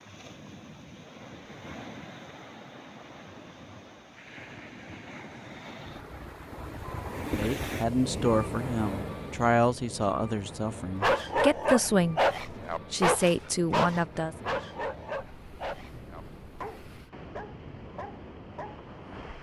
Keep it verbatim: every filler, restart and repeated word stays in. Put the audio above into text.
Fate had in store for him trials he saw others suffering. Get the swing, she said to one of the